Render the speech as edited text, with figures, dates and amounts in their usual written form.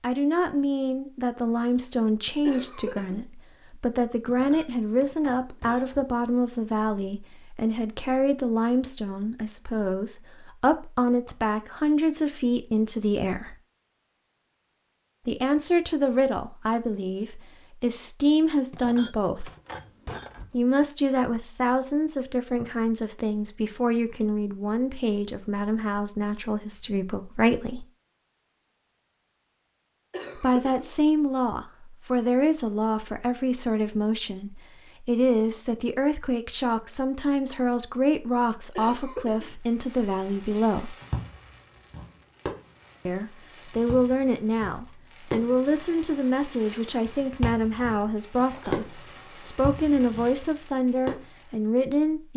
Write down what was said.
I do not mean that the limestone changed to granite, but that the granite had risen up out of the bottom of the valley, and had carried the limestone, I suppose, up on its back hundreds of feet into the air. The answer to the riddle, I believe, is steam has done both. You must do that with thousands of different kinds of things before you can read one page of Madam How's natural history book rightly. By that same law, for there is a law for every sort of motion, it is that the earthquake shock sometimes hurls great rocks off a cliff into the valley below. Here, they will learn it now, and will listen to the message which I think Madam How has brought them, spoken in a voice of thunder, and written